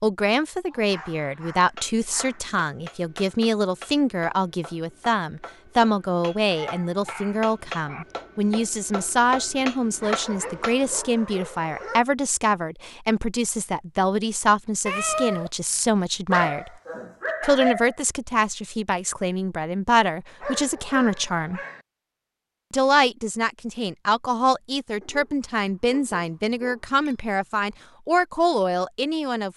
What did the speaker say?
"Oh, Grandfather Graybeard, without tooths or tongue, if you'll give me a little finger, I'll give you a thumb. Thumb'll go away and little finger'll come." When used as a massage, Sandholm's lotion is the greatest skin beautifier ever discovered and produces that velvety softness of the skin which is so much admired. Children avert this catastrophe by exclaiming bread and butter, which is a counter-charm. Delight does not contain alcohol, ether, turpentine, benzine, vinegar, common paraffine, or coal oil, any one of